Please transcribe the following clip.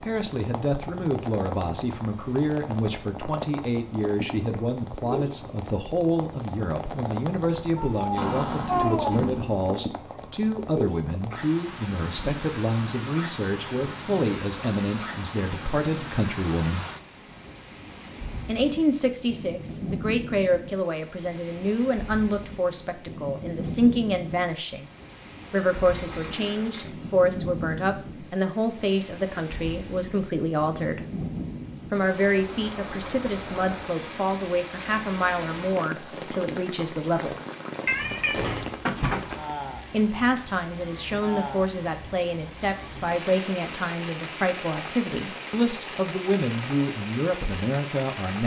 Apparently had death removed Laura Bassi from a career in which for 28 years she had won the plaudits of the whole of Europe when the University of Bologna welcomed to its learned halls two other women who, in their respective lines of research, were fully as eminent as their departed countrywoman. In 1866, the great crater of Kilauea presented a new and unlooked-for spectacle in the sinking and vanishing. River courses were changed, forests were burnt up, and the whole face of the country was completely altered. From our very feet, a precipitous mud slope falls away for half a mile or more till it reaches the level. In past times, it has shown the forces at play in its depths, vibrating at times into frightful activity. The list of the women who, in Europe and America, are